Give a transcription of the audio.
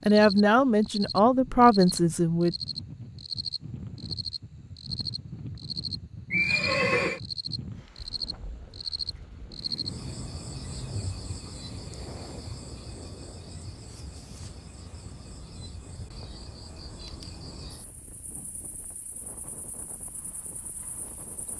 And I have now mentioned all the provinces in which